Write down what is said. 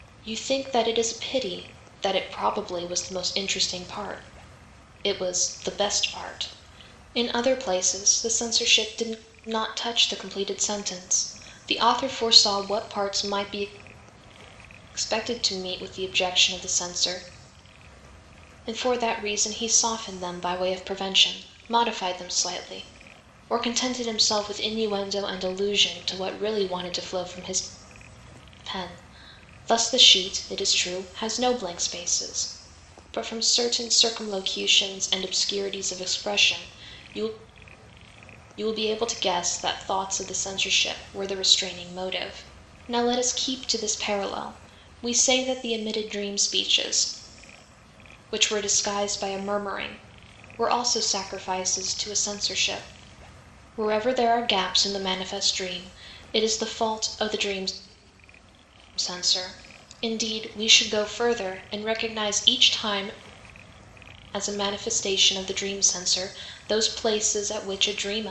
You think that it is a pity that it probably was the most interesting part. It was the best part. In other places, the censorship did not touch the completed sentence. The author foresaw what parts might be expected to meet with the objection of the censor, and for that reason he softened them by way of prevention, modified them slightly, or contented himself with innuendo and allusion to what really wanted to flow from his pen. Thus the sheet, it is true, has no blank spaces, but from certain circumlocutions and obscurities of expression, you will be able to guess that thoughts of the censorship were the restraining motive. Now let us keep to this parallel. We say that the omitted dream speeches, which were disguised by a murmuring, were also sacrifices to a censorship. Wherever there are gaps in the manifest dream, it is the fault of the dream censor. Indeed, we should go further and recognize each time as a manifestation of the dream censor those places at which a dream